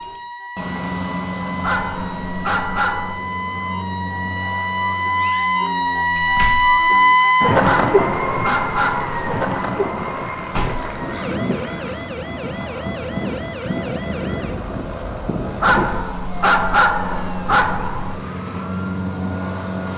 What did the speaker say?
(no speech)